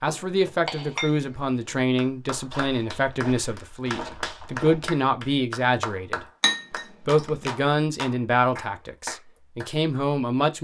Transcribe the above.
As for the effect of the crews upon the training, discipline, and effectiveness of the fleet, the good cannot be exaggerated, both with the guns and in battle tactics. It came home a much